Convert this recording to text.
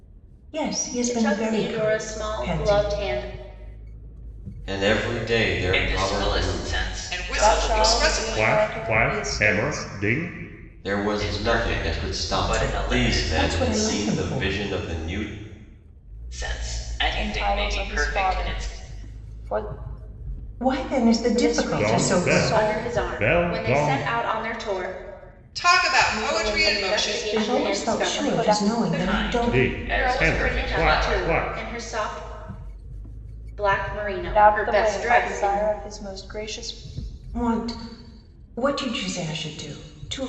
Yes, he has been a very Theodora's small, gloved hand. And every day their power grew. And whistled expressively. Clap, clap, hammer, ding. There was nothing that could stop them. These men had seen the vision of the new sense. Anything may be perfect in its... Why then is the difficulty so great? Under his arm, when they set out on their tour. Talk about poetry in motion. I've always felt sure of his knowing that I don't... In her soft black merino, her best dress. Desire of his most gracious... What did you say I should do?